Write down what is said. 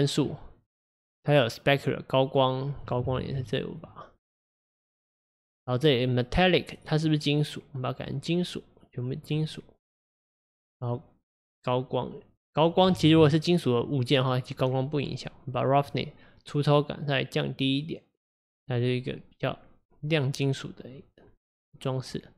数，它有 specular 高光的颜色，这有吧？然后这里 metallic 它是不是金属？我们把它改成金属，全部金属。然后高光其实如果是金属的物件的话，其实高光不影响。我们把 roughness 粗糙感再降低一点，它就一个比较亮金属的一个装饰。